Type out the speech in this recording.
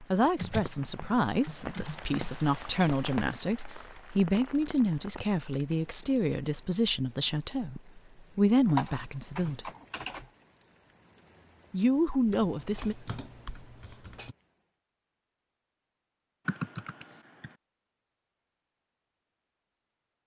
As I expressed some surprise at this piece of nocturnal gymnastics, he begged me to notice carefully the exterior disposition of the chateau. We then went back into the building. "You who know of this